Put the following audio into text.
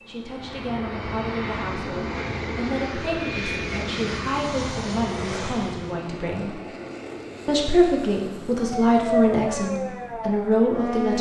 She touched again on the poverty of the household, and let it plainly be seen that she had high hopes of money these coins were going to bring. Matched perfectly with a slight foreign accent and a roll of the letter